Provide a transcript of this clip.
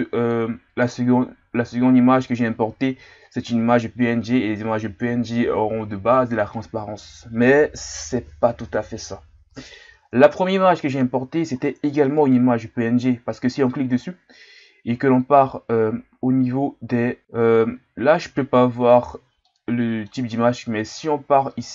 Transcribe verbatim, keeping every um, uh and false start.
euh, la seconde la seconde image que j'ai importée, c'est une image P N G, et les images P N G auront de base de la transparence, mais c'est pas tout à fait ça. La première image que j'ai importée, c'était également une image P N G, parce que si on clique dessus et que l'on part euh, au niveau des... Euh, là, je peux pas voir le type d'image, mais si on part ici,